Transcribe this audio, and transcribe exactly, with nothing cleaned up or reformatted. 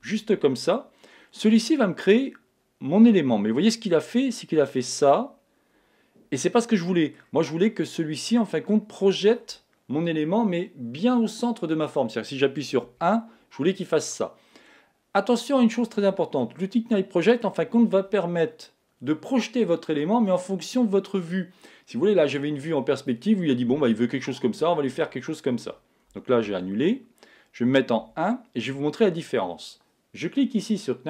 juste comme ça, celui-ci va me créer mon élément. Mais vous voyez ce qu'il a fait, c'est qu'il a fait ça, et c'est pas ce que je voulais. Moi, je voulais que celui-ci, en fin de compte, projette mon élément, mais bien au centre de ma forme. C'est-à-dire si j'appuie sur un, je voulais qu'il fasse ça. Attention à une chose très importante. L'outil Knight Project, en fin de compte, va permettre de projeter votre élément, mais en fonction de votre vue. Si vous voulez, là, j'avais une vue en perspective où il a dit, bon, bah, il veut quelque chose comme ça, on va lui faire quelque chose comme ça. Donc là, j'ai annulé. Je vais me mettre en un et je vais vous montrer la différence. Je clique ici sur